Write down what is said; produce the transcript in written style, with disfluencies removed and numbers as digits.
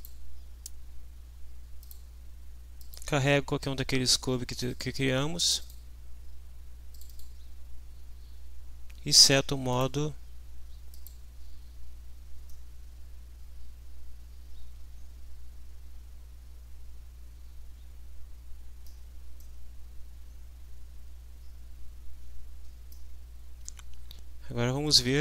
Carrego qualquer um daqueles clubes que criamos e seto o modo Agora vamos ver